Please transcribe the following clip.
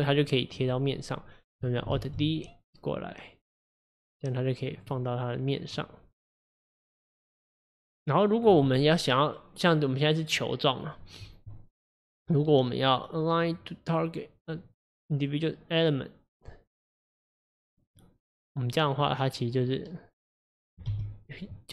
它就可以贴到面上。那么 Alt D 过来，这样它就可以放到它的面上。然后如果我们想要像我们现在是球状嘛，如果我们要 align to target individual element， 我们这样的话，它其实就是